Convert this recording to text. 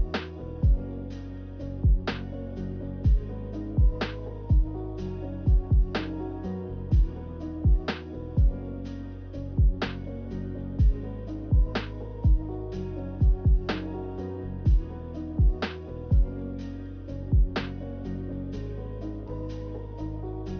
(no speech)